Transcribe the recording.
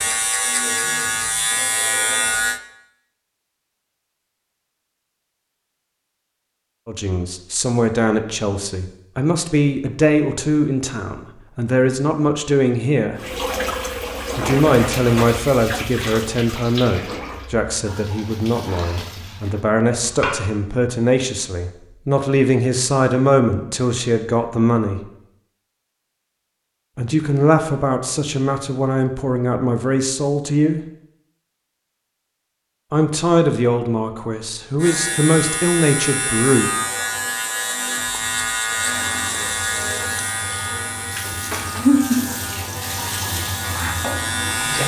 Lodgings somewhere down at Chelsea. I must be a day or two in town, and there is not much doing here. Would you mind telling my fellow to give her a £10 note? Jack said that he would not mind, and the Baroness stuck to him pertinaciously, not leaving his side a moment till she had got the money. And you can laugh about such a matter when I am pouring out my very soul to you? I'm tired of the old Marquis, who is the most ill-natured brute.